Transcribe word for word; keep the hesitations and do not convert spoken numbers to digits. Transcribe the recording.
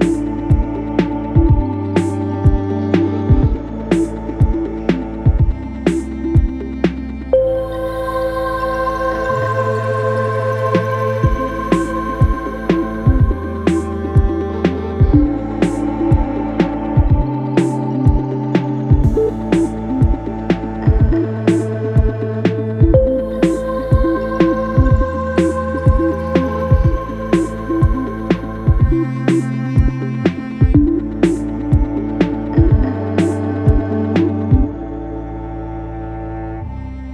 (no speech)